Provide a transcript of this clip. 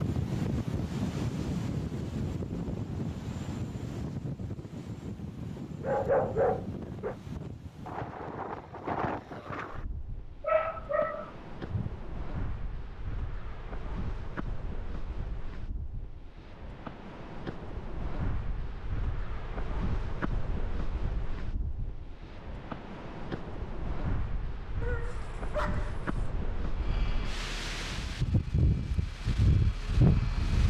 (no speech)